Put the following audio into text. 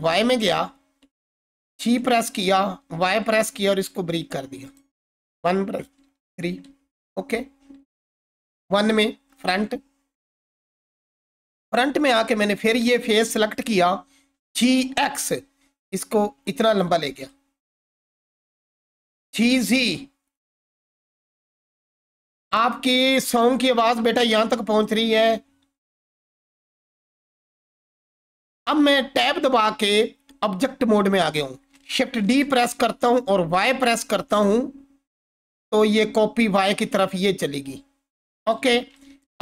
Y में गया, G press किया, Y प्रेस किया और इसको ब्रेक कर दिया, 1 प्रेस 3, ओके। 1 में फ्रंट में आके मैंने फिर ये फेस सेलेक्ट किया, GX इसको इतना लंबा ले गया, GZ आपकी सॉन्ग की आवाज बेटा यहां तक पहुंच रही है। अब मैं टैब दबा के ऑब्जेक्ट मोड में आ गया हूं, शिफ्ट D प्रेस करता हूं और Y प्रेस करता हूं तो ये कॉपी Y की तरफ ये चलेगी, ओके।